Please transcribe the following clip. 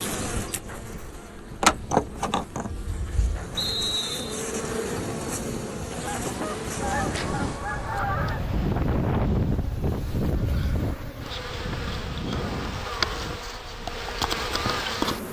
(no speech)